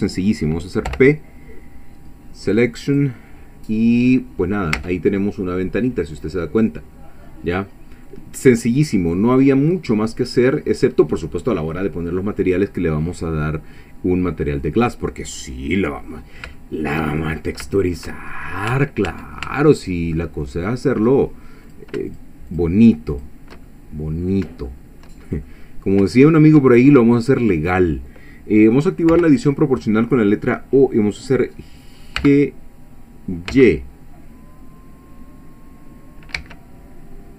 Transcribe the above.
sencillísimo. Vamos a hacer P, Selection, y pues nada, ahí tenemos una ventanita, si usted se da cuenta, ¿ya? Sencillísimo, no había mucho más que hacer, excepto por supuesto a la hora de poner los materiales, que le vamos a dar un material de glass, porque sí, la vamos a texturizar, claro, sí, la cosa es hacerlo bonito, como decía un amigo por ahí, lo vamos a hacer legal. Vamos a activar la edición proporcional con la letra O y vamos a hacer GY.